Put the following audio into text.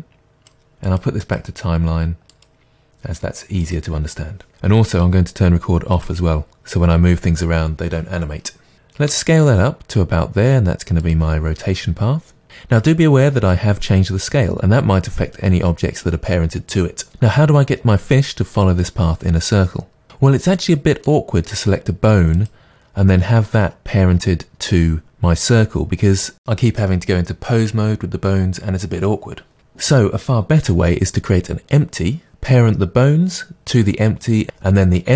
And I'll put this back to timeline, as that's easier to understand. And also I'm going to turn record off as well, so when I move things around they don't animate. Let's scale that up to about there, and that's going to be my rotation path. Now do be aware that I have changed the scale, and that might affect any objects that are parented to it. Now how do I get my fish to follow this path in a circle? Well, it's actually a bit awkward to select a bone and then have that parented to my circle, because I keep having to go into pose mode with the bones and it's a bit awkward. So a far better way is to create an empty, parent the bones to the empty, and then the